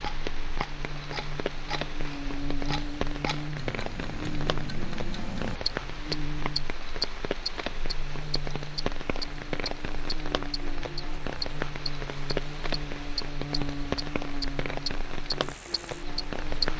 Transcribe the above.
(no speech)